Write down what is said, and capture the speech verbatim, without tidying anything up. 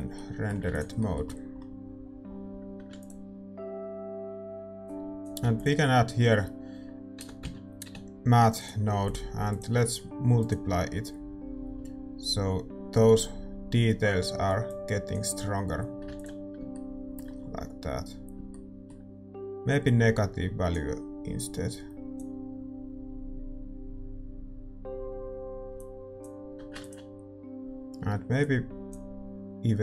rendered mode. And we can add here math node and let's multiply it. So those details are getting stronger. Like that. Maybe negative value instead. And maybe